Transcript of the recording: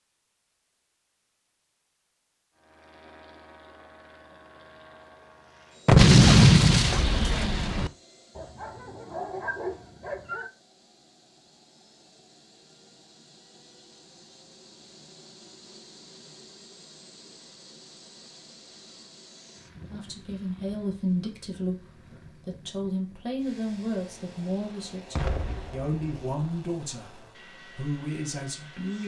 After giving Hale a vindictive look that told him plainer than words that more was yet to come. The only one daughter, who is as